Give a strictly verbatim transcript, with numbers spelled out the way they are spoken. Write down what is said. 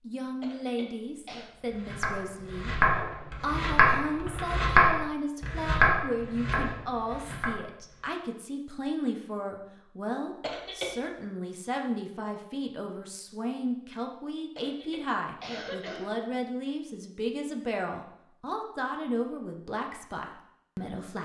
Young ladies, said Miss Rosalie, I have hung South Carolina's flag where you can all see it. I could see plainly for, well, certainly seventy-five feet over swaying kelpweed eight feet high, with blood-red leaves as big as a barrel, all dotted over with black spot. Meadow flag.